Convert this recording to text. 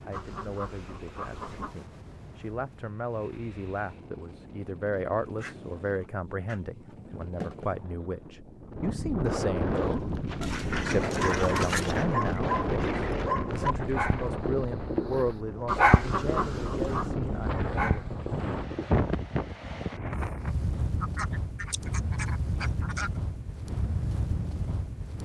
I didn't know whether you'd be glad to meet me. She laughed her mellow, easy laugh that was either very artless or very comprehending. One never quite knew which. You seem the same, though. Except you're a young man now. Let's introduce the most brilliant, worldly, most enchantingly gay scene I have ever seen.